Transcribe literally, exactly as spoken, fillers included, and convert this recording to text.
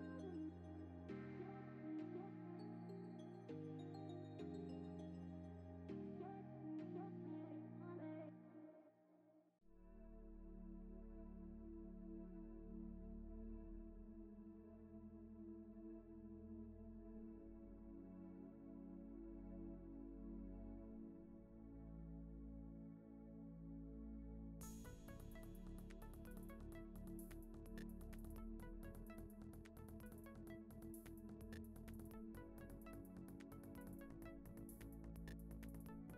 (no speech)